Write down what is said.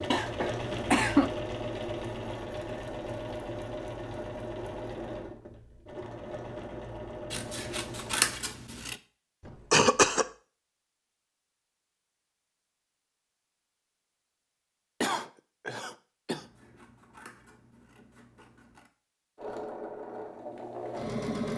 (no speech)